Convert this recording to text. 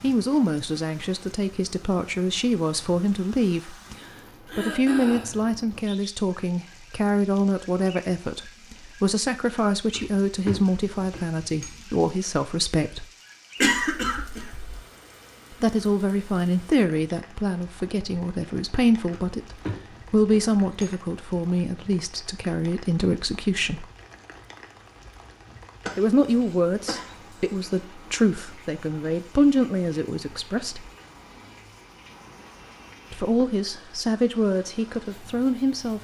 He was almost as anxious to take his departure as she was for him to leave, but a few minutes' light and careless talking, carried on at whatever effort, was a sacrifice which he owed to his mortified vanity or his self-respect. That is all very fine in theory, that plan of forgetting whatever is painful, but it will be somewhat difficult for me at least to carry it into execution. It was not your words, it was the truth they conveyed, pungently as it was expressed. For all his savage words, he could have thrown himself